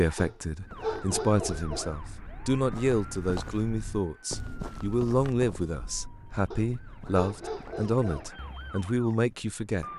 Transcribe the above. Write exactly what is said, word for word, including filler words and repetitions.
affected, in spite of himself. Do not yield to those gloomy thoughts. You will long live with us, happy, loved, and honored, and we will make you forget.